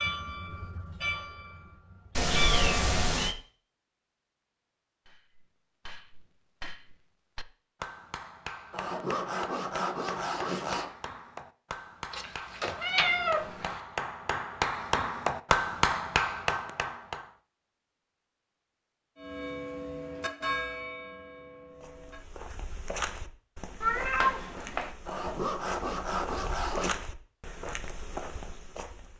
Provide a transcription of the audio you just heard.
(no speech)